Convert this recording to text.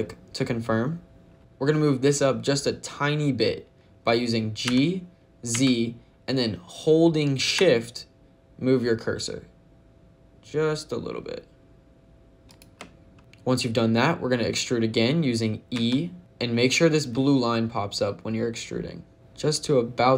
Click to confirm. We're going to move this up just a tiny bit by using G, Z, and then holding Shift, move your cursor. Just a little bit. Once you've done that, we're going to extrude again using E, and make sure this blue line pops up when you're extruding, just to about